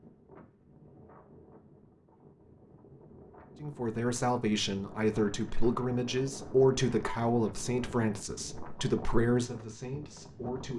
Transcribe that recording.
For their salvation either to pilgrimages or to the cowl of St. Francis, to the prayers of the saints or to